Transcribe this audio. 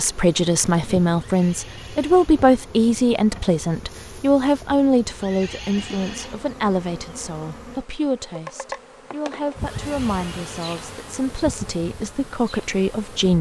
prejudice, my female friends. It will be both easy and pleasant. You will have only to follow the influence of an elevated soul, a pure taste. You will have but to remind yourselves that simplicity is the coquetry of genius.